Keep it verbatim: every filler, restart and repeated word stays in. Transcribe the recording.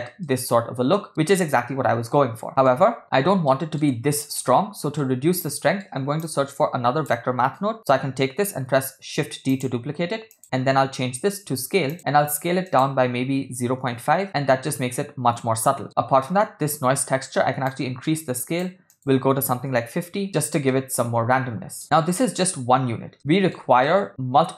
this sort of a look, which is exactly what I was going for. However, I don't want it to be this strong. So to reduce the strength, I'm going to search for another vector math node. So I can take this and press Shift D to duplicate it. And then I'll change this to scale, and I'll scale it down by maybe zero point five, and that just makes it much more subtle. Apart from that, this noise texture, I can actually increase the scale. We'll go to something like fifty just to give it some more randomness. Now this is just one unit. We require multiple